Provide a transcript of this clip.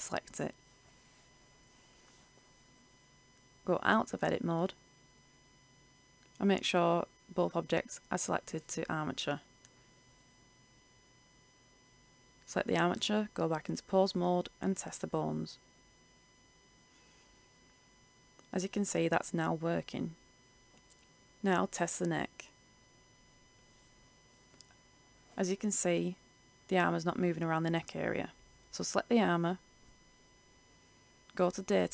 select it. Go out of edit mode and make sure both objects are selected to armature. Select the armature, go back into pose mode and test the bones. As you can see, that's now working. Now test the neck. As you can see, the armour is not moving around the neck area. So select the armour, go to data,